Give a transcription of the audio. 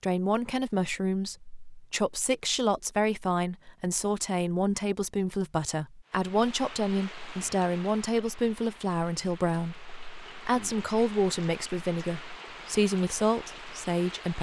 drain 1 can of mushrooms, chop 6 shallots very fine and sauté in 1 tablespoonful of butter. Add 1 chopped onion and stir in 1 tablespoonful of flour until brown. Add some cold water mixed with vinegar. Season with salt, sage and pepper.